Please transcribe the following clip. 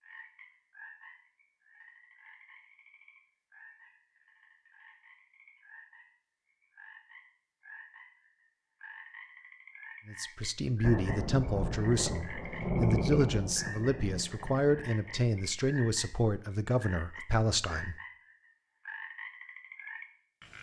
In its pristine beauty, the Temple of Jerusalem, and the diligence of Alypius required and obtained the strenuous support of the governor of Palestine.